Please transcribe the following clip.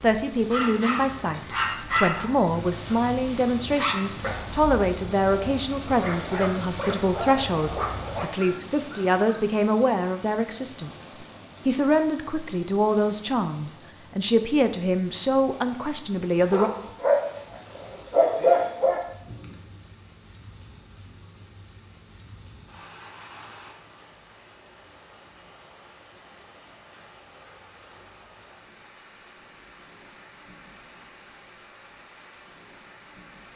30 people moving by sight. 20 more, with smiling demonstrations, tolerated their occasional presence within hospitable thresholds. At least 50 others became aware of their existence. He surrendered quickly to all those charms, and she appeared to him so unquestionably of the